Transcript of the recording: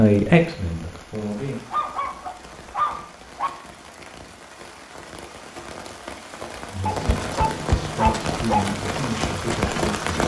X-Men.